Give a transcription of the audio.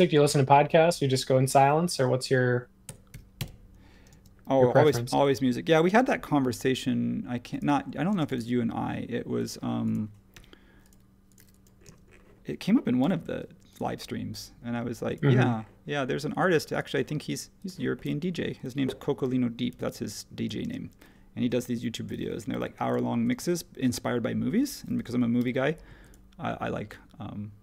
Do you listen to podcasts? You just go in silence, or what's your always music? Yeah, we had that conversation. I don't know if it was you and I. It was it came up in one of the live streams, and I was like, yeah, there's an artist. Actually, I think he's a European DJ. His name's Cocolino Deep. That's his DJ name, and he does these YouTube videos, and they're like hour-long mixes inspired by movies. And because I'm a movie guy, I like